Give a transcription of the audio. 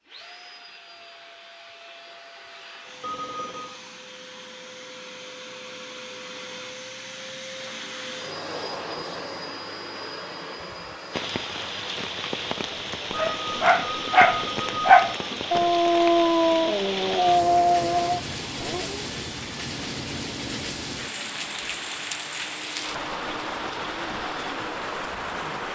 (no speech)